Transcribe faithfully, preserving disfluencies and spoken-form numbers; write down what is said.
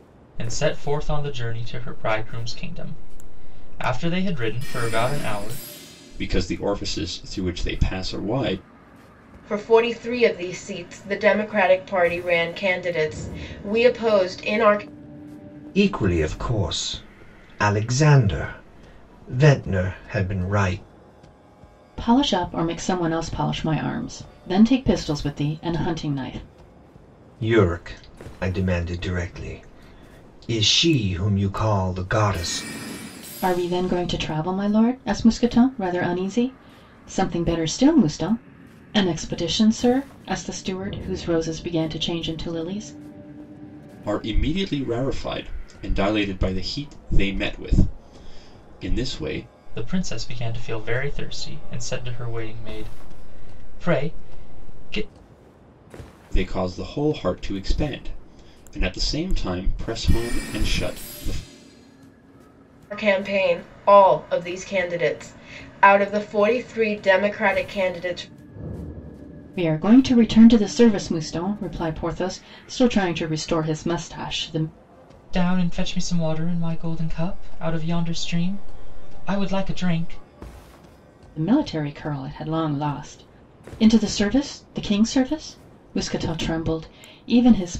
and set forth on the journey to her bridegroom's kingdom. After they had ridden for about an hour, because the orifices through which they pass are wide, for forty-three of these seats the Democratic Party ran candidates. We opposed in our... Equally, of course, Alexander. Ventnor had been right. Polish up or make someone else polish my arms. Then take pistols with thee and a hunting knife. Yuruk, I demanded directly, is she whom you call the goddess? Are we then going to travel, my lord? Asked Mousqueton, rather uneasy. Something better still, Mouston. An expedition, sir? Asked the steward, whose roses began to change into lilies. Are immediately rarefied and dilated by the heat they met with. In this way, the princess began to feel very thirsty, and said to her waiting maid, Pray, get... They caused the whole heart to expand, and at the same time press home and shut the... Our campaign, all of these candidates, out of the forty-three Democratic candidates... We are going to return to the service, Mouston, replied Porthos, still trying to restore his mustache to the... Down and fetch me some water in my golden cup, out of yonder stream. I would like a drink. The military curl it had long lost. Into the service? The king's service? Mousqueton trembled. Even his